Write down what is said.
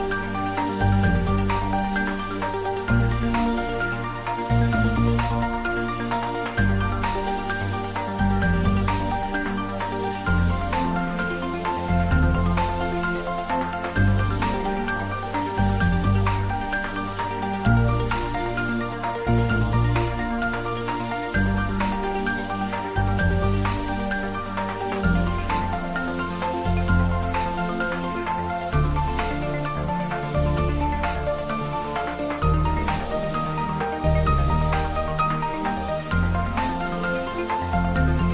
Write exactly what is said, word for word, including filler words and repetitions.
(no speech)